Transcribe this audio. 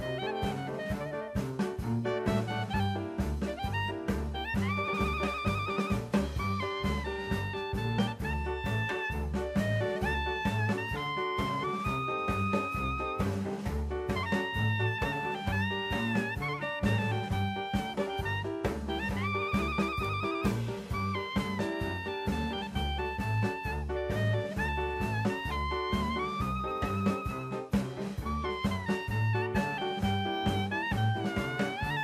(no speech)